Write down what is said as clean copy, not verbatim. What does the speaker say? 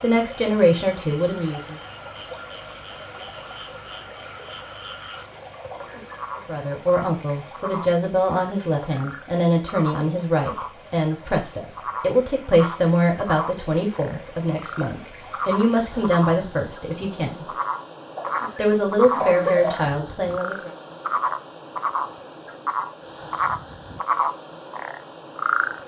The next generation or two would amuse me. Brother or uncle, with a Jezebel on his left hand and an attorney on his right, and presto, it will take place somewhere about the 24th of next month, and you must come down by the 1st if you can. There was a little fair-haired child playing on the ground.